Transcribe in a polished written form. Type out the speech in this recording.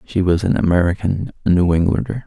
She was an American New Englander.